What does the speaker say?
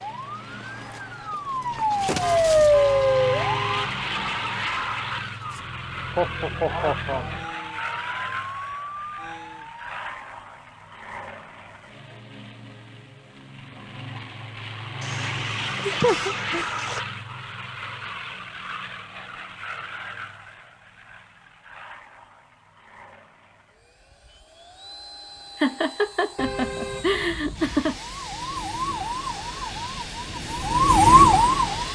(no speech)